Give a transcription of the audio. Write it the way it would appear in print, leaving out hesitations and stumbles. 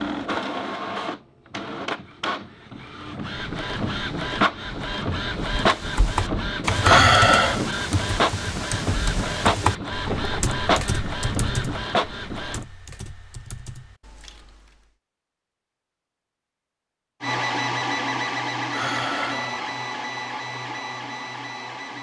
(no speech)